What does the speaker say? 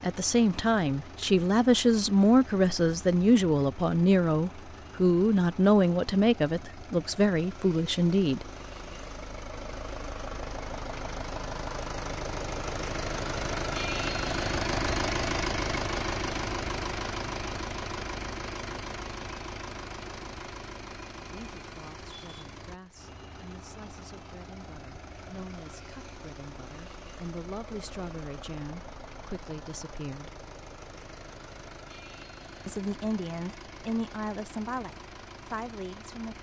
At the same time, she lavishes more caresses than usual upon Nero, who, not knowing what to make of it, looks very foolish indeed. Winter cloths spread on the grass, and the slices of bread and butter, known as cut bread and butter, and the lovely strawberry jam quickly disappeared. Of the Indians in the Isle of Sambale, 5 leagues from the